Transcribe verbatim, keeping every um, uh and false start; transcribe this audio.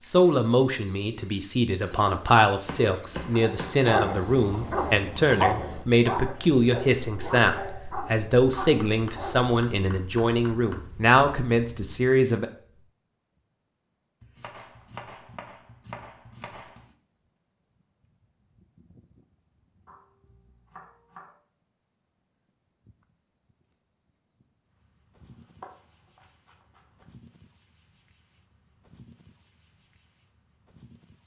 Solar motioned me to be seated upon a pile of silks near the center of the room, and Turner made a peculiar hissing sound, as though signaling to someone in an adjoining room. Now commenced a series of